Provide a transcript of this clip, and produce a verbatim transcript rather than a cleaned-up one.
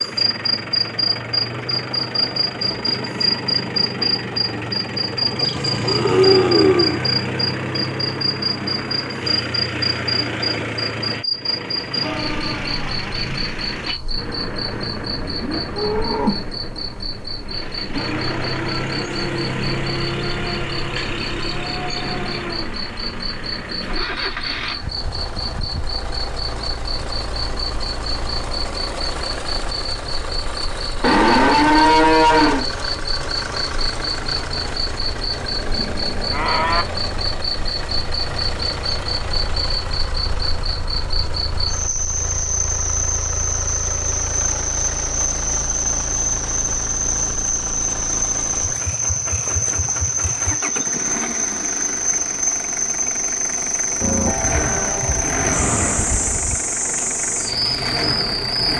(no speech)